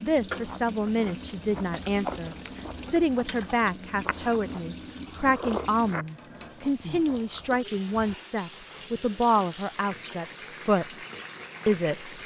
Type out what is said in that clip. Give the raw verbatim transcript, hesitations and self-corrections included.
This for several minutes she did not answer, sitting with her back half toward me, cracking almonds, continually striking one step with the ball of her outstretched foot. "Is it